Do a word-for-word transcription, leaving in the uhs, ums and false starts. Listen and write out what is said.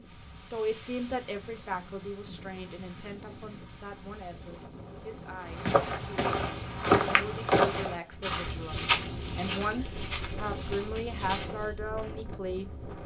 So it seemed that every faculty was strained and intent upon that one effort, his eyes, moodily relaxed their vigilance, and once, half grimly, half sardonically,